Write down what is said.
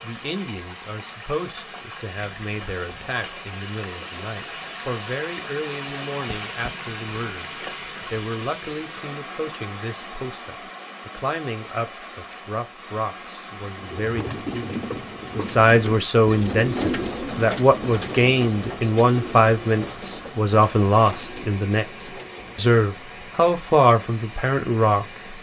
The Indians are supposed to have made their attack in the middle of the night, or very early in the morning after the murder. They were luckily seen approaching this posta. The climbing up such rough rocks was very fatiguing. The sides were so indented that what was gained in 5 minutes was often lost in the next. Observe how far from the parent rock